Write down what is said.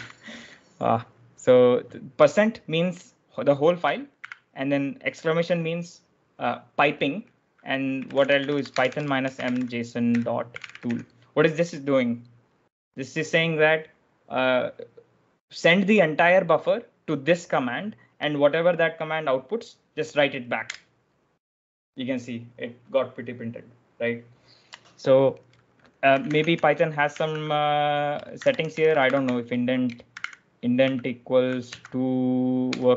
So % means the whole file, and then exclamation means piping. And what I'll do is Python -m JSON.tool. What is this doing? This is saying that send the entire buffer to this command, and whatever that command outputs, just write it back. You can see it got pretty printed, right? So maybe Python has some settings here. I don't know if indent equals to work